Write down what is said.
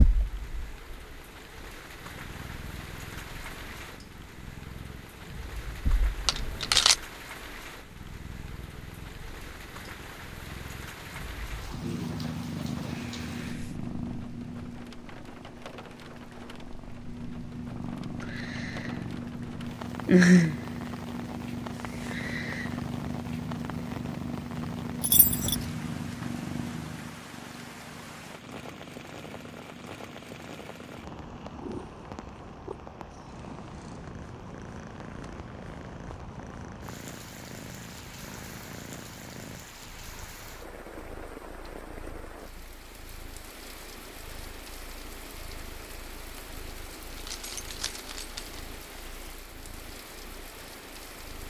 (no speech)